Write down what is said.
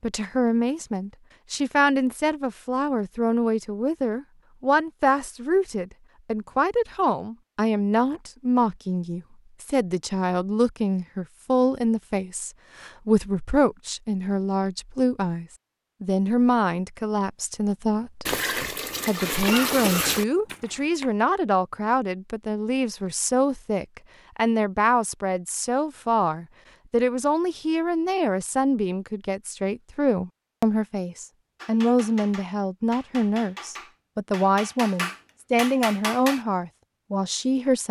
But to her amazement, she found instead of a flower thrown away to wither, one fast-rooted and quite at home. "I am not mocking you," said the child, looking her full in the face, with reproach in her large blue eyes. Then her mind collapsed in the thought, had the pony grown too? The trees were not at all crowded, but their leaves were so thick, and their boughs spread so far, that it was only here and there a sunbeam could get straight through from her face. And Rosamond beheld not her nurse, but the wise woman, standing on her own hearth, while she herself